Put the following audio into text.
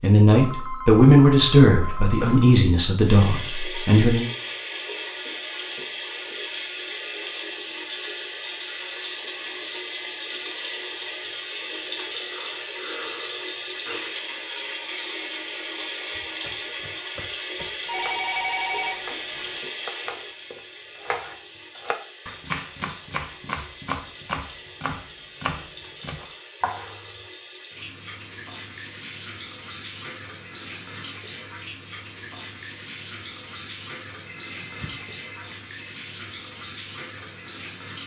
In the night, the women were disturbed by the uneasiness of the dog, entering.